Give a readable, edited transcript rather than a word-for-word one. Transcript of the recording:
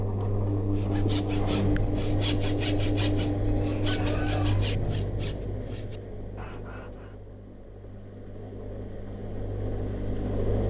(no speech)